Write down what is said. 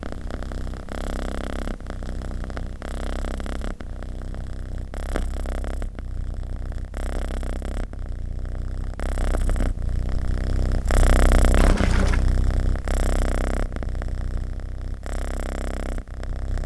(no speech)